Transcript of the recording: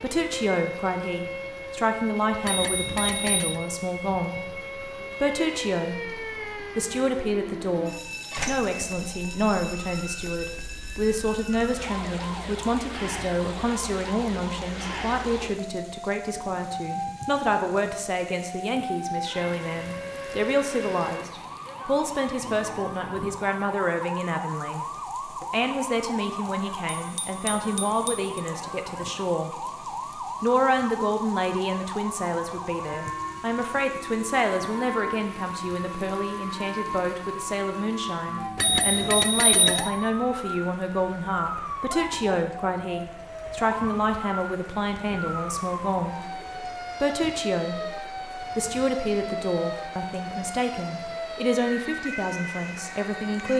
"Bertuccio!" cried he, striking a light hammer with a pliant handle on a small gong. "Bertuccio!" The steward appeared at the door. "No, Excellency, no," returned the steward, with a sort of nervous trembling, which Monte Cristo, a connoisseur in all emotions, quietly attributed to great disquietude. "Not that I've a word to say against the Yankees, Miss Shirley, ma'am. They're real civilized." Paul spent his first fortnight with his grandmother Irving in Avonlea. Anne was there to meet him when he came, and found him wild with eagerness to get to the shore. Nora and the Golden Lady and the twin sailors would be there. "I am afraid the twin sailors will never again come to you in the pearly, enchanted boat with a sail of moonshine, and the Golden Lady will play no more for you on her golden harp." "Bertuccio!" cried he, striking a light hammer with a pliant handle on a small gong. "Bertuccio!" The steward appeared at the door. "I think mistaken. It is only 50,000 francs, everything included."